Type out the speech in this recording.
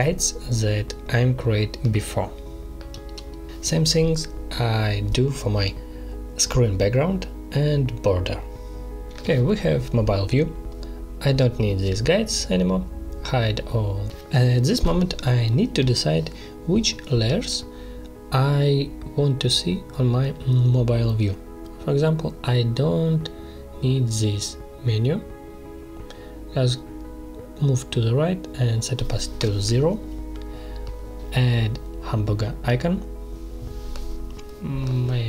that I'm created before. Same things I do for my screen background and border. Okay, we have mobile view. I don't need these guides anymore. Hide all. And at this moment I need to decide which layers I want to see on my mobile view. For example, I don't need this menu. Just move to the right and set opacity to 0. Add hamburger icon. Maybe